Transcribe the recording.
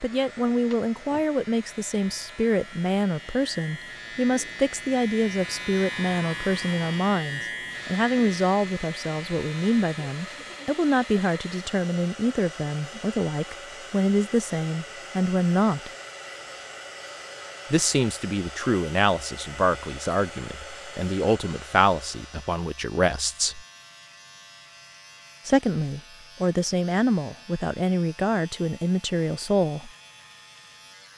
But yet, when we will inquire what makes the same spirit man or person, we must fix the ideas of spirit, man, or person in our minds, and having resolved with ourselves what we mean by them, it will not be hard to determine in either of them, or the like, when it is the same, and when not. This seems to be the true analysis of Berkeley's argument, and the ultimate fallacy upon which it rests. Secondly, or the same animal, without any regard to an immaterial soul.